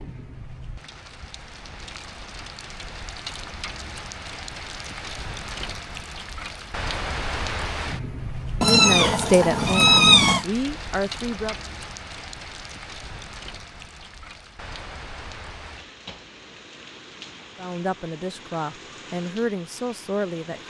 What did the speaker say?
Midnight stayed at home. We are 3 brothers. Bound up in a dishcloth and hurting so sorely that